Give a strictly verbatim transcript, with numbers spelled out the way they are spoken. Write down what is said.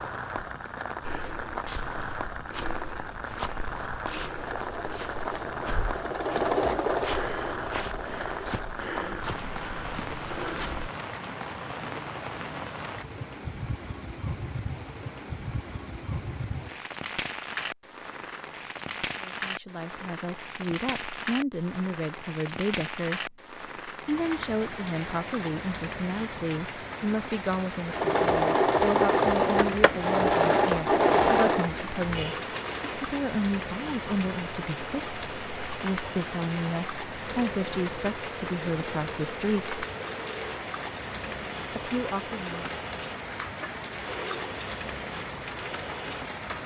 Would like to have us read up Camden in the red-covered Baedeker, and then show it to him properly and systematically. We must be gone within a couple years, or about coming only here for one thing camp. The lessons repugnant. But there are only five, and there ought to be six, whispered Salmina, as if she expected to be heard across the street. A few awkward minutes.